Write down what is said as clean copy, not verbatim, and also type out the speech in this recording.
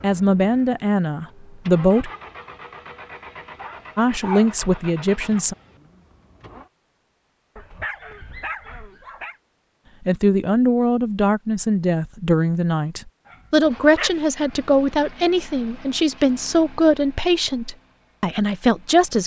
As Mabanda Anna, the boat links with the Egyptian sun, and through the underworld of darkness and death during the night. Little Gretchen has had to go without anything, and she's been so good and patient. And I felt just as